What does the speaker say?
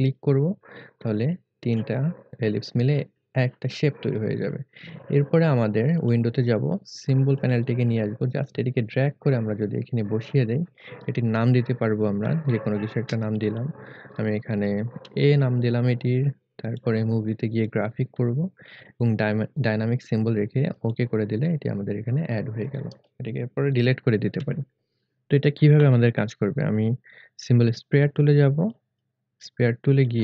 Click করব, তাহলে 3টা এলিপস মিলে একটা শেপ তৈরি হয়ে যাবে। এরপরে আমাদের উইন্ডোতে যাব, সিম্বল প্যানেলটিকে নিয়ে আসবো, জাস্ট এটিকে ড্র্যাগ করে আমরা যদি এখানে বসিয়ে দেই, এটির নাম দিতে পারবো আমরা, যে কোনো কিছু একটা নাম দিলাম, আমি এখানে এ নাম দিলাম এটির। তারপরে মুভিতে গিয়ে গ্রাফিক করব এবং ডাইনামিক সিম্বল রেখে ওকে করে দিলে এটি আমাদের এখানে অ্যাড হয়ে গেল। এটাকে এরপরে ডিলিট করে দিতে পারি। তো এটা কিভাবে আমাদের কাজ করবে, আমি সিম্বল স্প্রেয়ার টুলে যাব, স্প্রেয়ার টুলে গিয়ে